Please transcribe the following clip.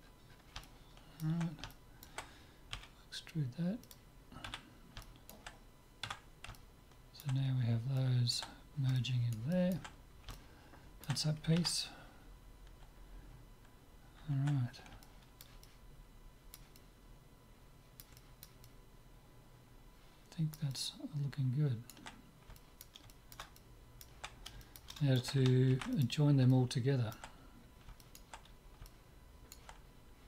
Alright, extrude that. So now we have those merging in there. That's that piece. Alright. I think that's looking good. Now to join them all together.